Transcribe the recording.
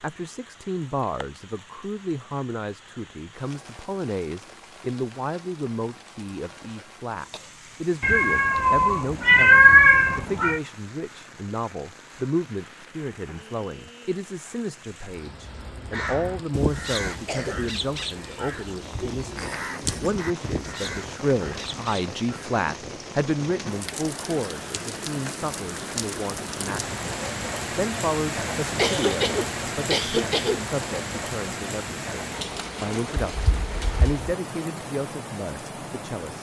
After 16 bars of a crudely harmonized tutti comes the Polonaise in the wildly remote key of E-flat. It is brilliant, every note telling, the figuration rich and novel, the movement spirited and flowing. It is a sinister page, and all the more so because of the injunction to open with pianissimo. One wishes that the shrill, high G-flat had been written in full chords as the tune suffers from the want of tenacity. Then follows the studio, but the subject returns relentlessly by an introduction, and is dedicated to Joseph Mudge, the cellist.